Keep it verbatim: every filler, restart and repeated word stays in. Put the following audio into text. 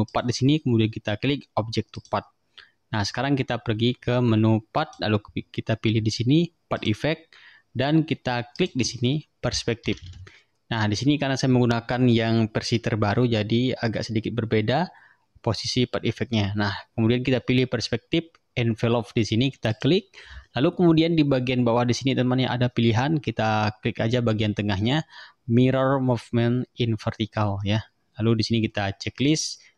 part di sini, kemudian kita klik object to part. Nah, sekarang kita pergi ke menu part, lalu kita pilih di sini part effect dan kita klik di sini perspektif. Nah, di sini karena saya menggunakan yang versi terbaru jadi agak sedikit berbeda posisi part effect-nya. Nah, kemudian kita pilih perspektif envelope di sini, kita klik. Lalu kemudian di bagian bawah di sini teman-teman ada pilihan, kita klik aja bagian tengahnya mirror movement in vertical ya. Lalu di sini kita checklist